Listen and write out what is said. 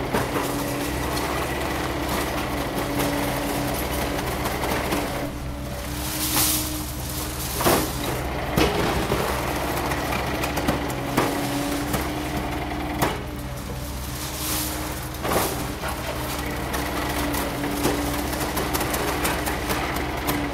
(no speech)